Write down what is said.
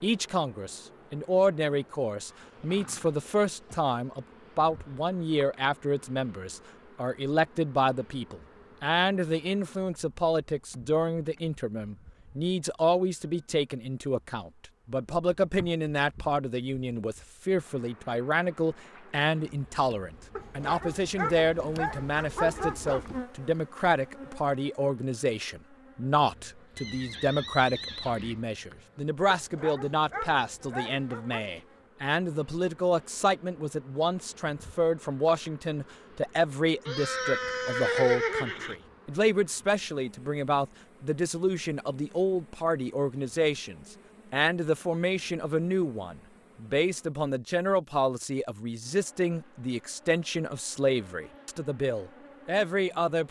Each Congress, in ordinary course, meets for the first time about 1 year after its members are elected by the people, and the influence of politics during the interim needs always to be taken into account. But public opinion in that part of the Union was fearfully tyrannical and intolerant, and opposition dared only to manifest itself to Democratic Party organization, not to these Democratic Party measures. The Nebraska bill did not pass till the end of May, and the political excitement was at once transferred from Washington to every district of the whole country. It labored specially to bring about the dissolution of the old party organizations and the formation of a new one, based upon the general policy of resisting the extension of slavery. To the bill, every other